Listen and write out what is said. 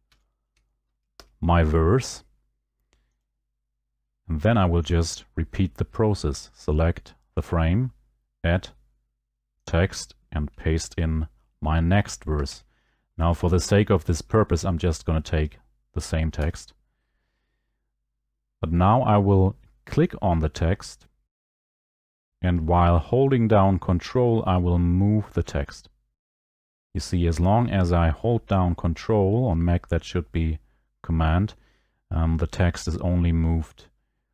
my verse. And then I will just repeat the process. Select the frame, add text, and paste in my next verse. Now for the sake of this purpose, I'm just going to take the same text. But now I will click on the text, and while holding down Control, I will move the text. You see, as long as I hold down Control, on Mac that should be Command, the text is only moved